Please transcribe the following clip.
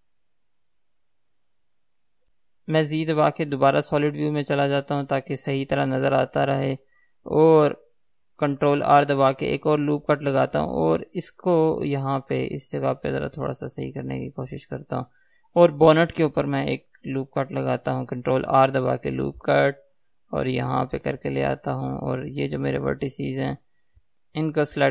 मैं Z दबा के दोबारा सॉलिड व्यू में चला जाता हूँ ताकि सही तरह नज़र आता रहे, और कंट्रोल R दबा के एक और लूप कट लगाता हूँ और इसको यहाँ पे इस जगह पे ज़रा थोड़ा सा सही करने की कोशिश करता हूँ, और बोनट के ऊपर मैं एक लूप कट लगाता हूँ, कंट्रोल R दबा के लूप कट, और यहाँ पे करके ले आता हूँ। और ये जो मेरे वर्टिसेस हैं इनको स्लाइड